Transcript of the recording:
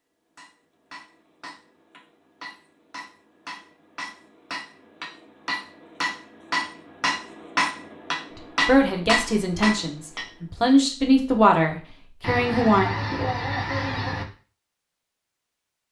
Bird had guessed his intentions and plunged beneath the water, carrying Hawaiian.